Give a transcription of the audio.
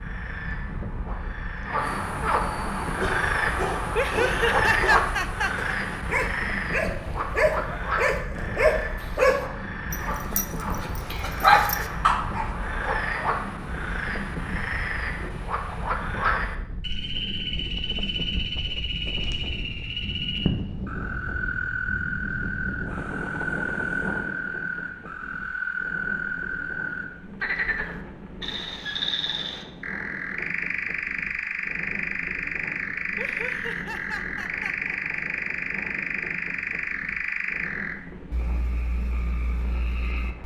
(no speech)